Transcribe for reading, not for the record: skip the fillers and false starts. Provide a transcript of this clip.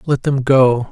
Let them go.